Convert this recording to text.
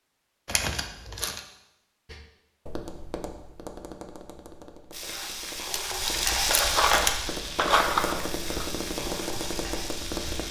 (no speech)